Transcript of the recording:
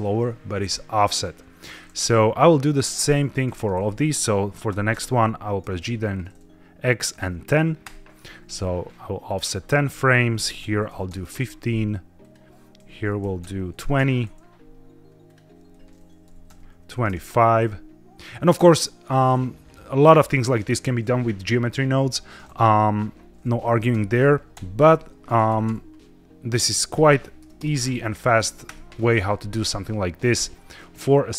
lower, but it's offset. So I will do the same thing for all of these. So for the next one, I will press G, then X and 10. So I will offset 10 frames. Here I'll do 15. Here we'll do 20, 25. And of course, a lot of things like this can be done with geometry nodes. No arguing there, but this is quite easy and fast way how to do something like this for a